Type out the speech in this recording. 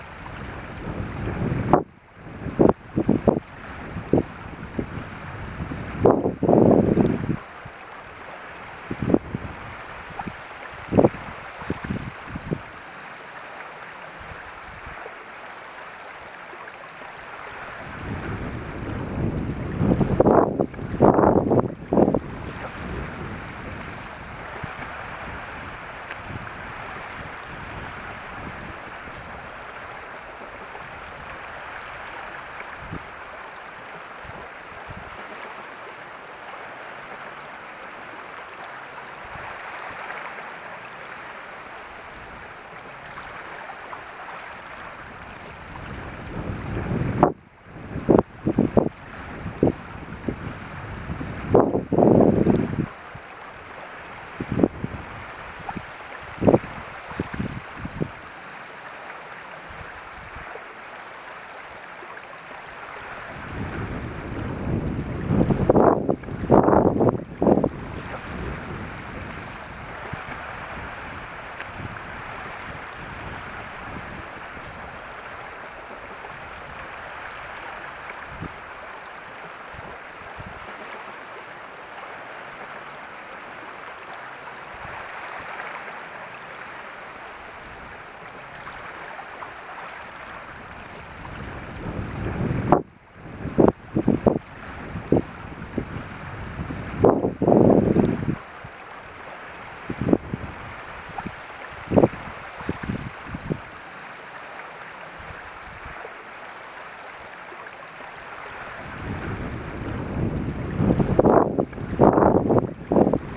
(no speech)